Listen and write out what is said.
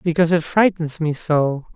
because it frightens me so.